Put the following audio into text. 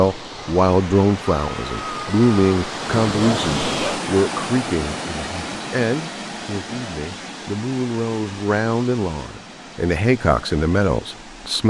Wild drone flowers and blooming convolutions were creeping in the heat. And, toward evening, the moon rose round and large, and the haycocks in the meadows smelled